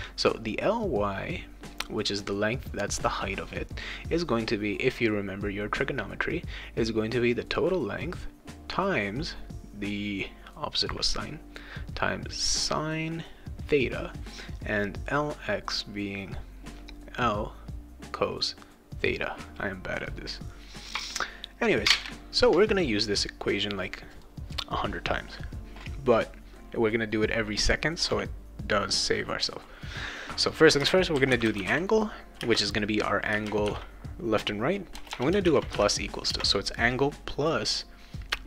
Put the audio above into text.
So the ly, which is the length, that's the height of it, is going to be, if you remember your trigonometry, is going to be the total length times the opposite was sine, times sine theta, and Lx being L cos theta. I am bad at this. Anyways, so we're going to use this equation like 100 times, but we're going to do it every second, so it does save ourselves. So first things first, we're going to do the angle, which is going to be our angle left and right. I'm going to do a plus equals to, so it's angle plus